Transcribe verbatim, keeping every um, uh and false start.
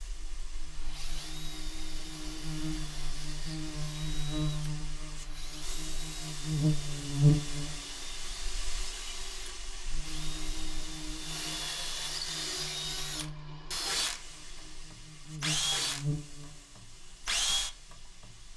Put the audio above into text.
(no speech)